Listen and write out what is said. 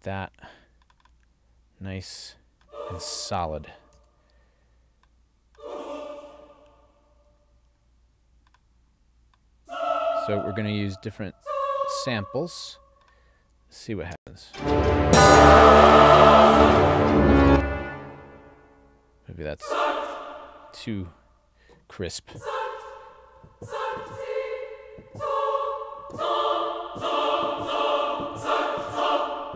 that nice and solid. So we're going to use different samples. See what happens. Maybe that's too crisp.